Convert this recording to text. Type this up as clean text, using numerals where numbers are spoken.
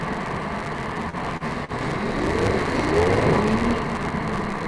(no speech)